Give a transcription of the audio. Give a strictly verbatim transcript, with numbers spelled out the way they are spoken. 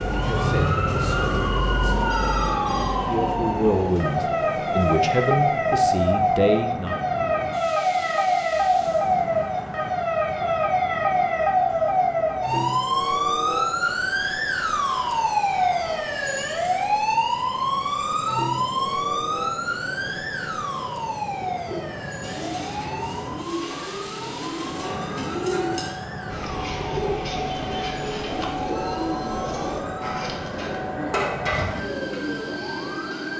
Fearful whirlwind, in which heaven, the sea, day, night.